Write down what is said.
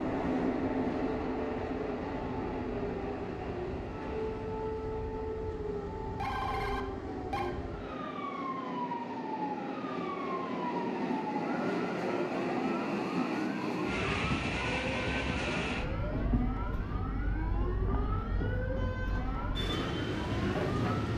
(no speech)